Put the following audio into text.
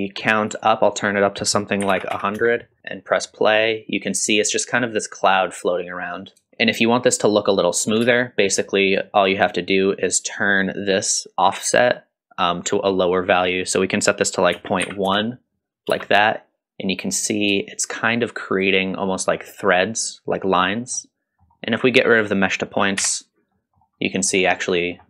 count up, I'll turn it up to something like 100 and press play. You can see it's just kind of this cloud floating around. And if you want this to look a little smoother, basically all you have to do is turn this offset to a lower value. So we can set this to like 0.1 like that. And you can see it's kind of creating almost like threads, like lines. And if we get rid of the mesh to points, you can see actually